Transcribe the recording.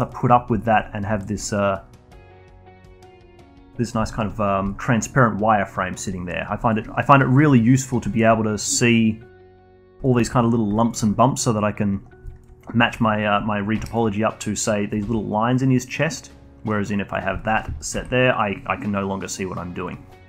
put up with that and have this this nice kind of transparent wireframe sitting there. I find it really useful to be able to see all these kind of little lumps and bumps so that I can match my my retopology up to, say, these little lines in his chest. Whereas if I have that set there, I can no longer see what I'm doing.